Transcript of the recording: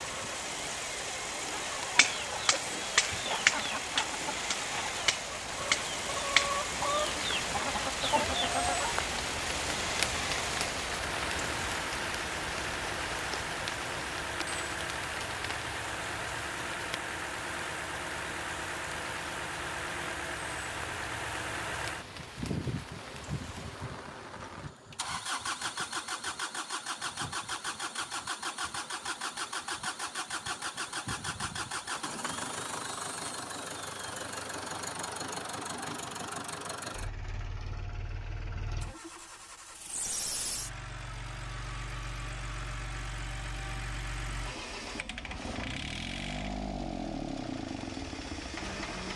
(no speech)